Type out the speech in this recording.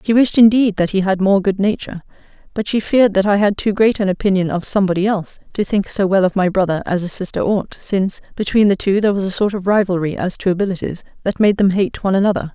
He wished indeed that he had more good nature, but she feared that I had too great an opinion of somebody else to think so well of my brother as a sister ought, since between the two there was a sort of rivalry as to abilities that made them hate one another.